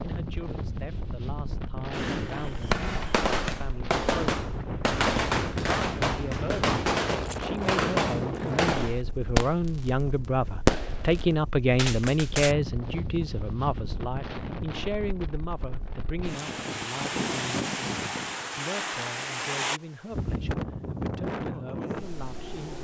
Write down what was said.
In her children's death, the last tie that bound her family was broken. Rather than be a burden, she made her home for many years with her own younger brother, taking up again the many cares and duties of a mother's life, in sharing with the mother the bringing up of larger family children, and therefore enjoyed giving her pleasure, and returned to her all the love she had